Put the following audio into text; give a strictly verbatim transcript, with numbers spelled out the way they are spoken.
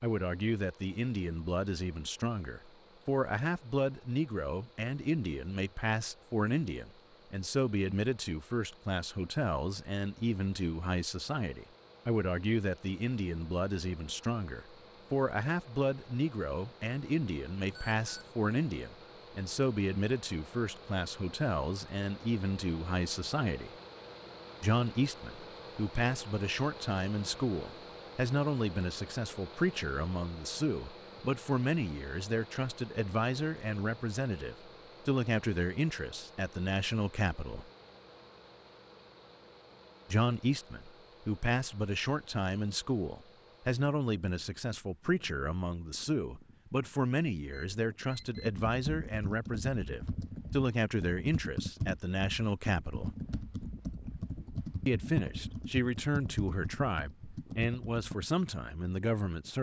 I would argue that the Indian blood is even stronger, for a half-blood Negro and Indian may pass for an Indian, and so be admitted to first-class hotels and even to high society. I would argue that the Indian blood is even stronger, for a half-blood Negro and Indian may pass for an Indian, and so be admitted to first-class hotels and even to high society. John Eastman, who passed but a short time in school, has not only been a successful preacher among the Sioux, but for many years their trusted advisor and representative to look after their interests at the national capital. John Eastman, who passed but a short time in school, has not only been a successful preacher among the Sioux, but for many years their trusted advisor and representative to look after their interests at the national capital. He had finished, she returned to her tribe and was for some time in the government service.